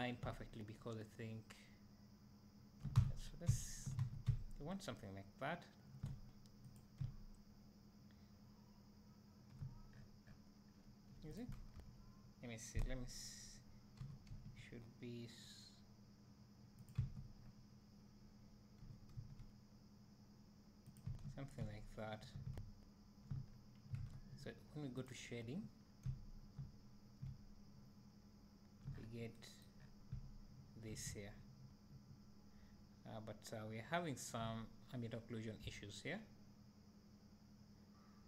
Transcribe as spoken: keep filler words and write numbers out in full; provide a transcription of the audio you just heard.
perfectly because I think so this you want something like that. Is it? Let me see. Let me see. Should be. Something like that. So when we go to shading, we get this here. Uh, but uh, we're having some ambient occlusion issues here.